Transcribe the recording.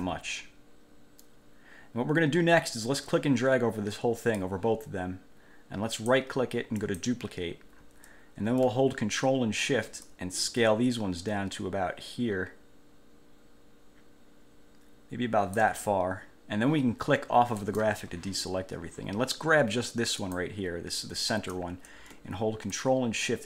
much. And what we're going to do next is let's click and drag over this whole thing, over both of them. And let's right click it and go to duplicate. And then we'll hold Control and Shift and scale these ones down to about here. Maybe about that far. And then we can click off of the graphic to deselect everything. And let's grab just this one right here, the center one, and hold Control and Shift